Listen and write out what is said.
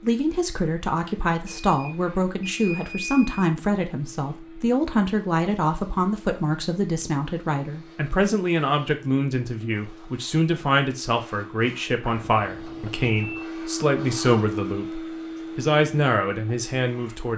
Leaving his critter to occupy the stall where Broken Shoe had for some time fretted himself, the old hunter glided off upon the footmarks of the dismounted rider. And presently an object loomed into view, which soon defined itself for a great ship on fire, and Kane slightly sobered the loop. His eyes narrowed and his hand moved toward